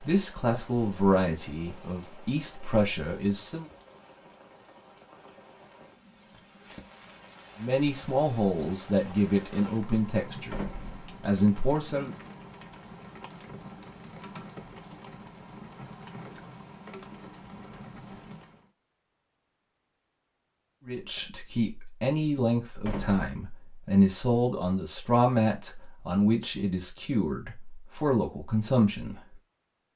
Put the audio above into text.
This classical variety of East Prussia is similar. Many small holes that give it an open texture, as in porcelain. Rich to keep any length of time, and is sold on the straw mat on which it is cured for local consumption.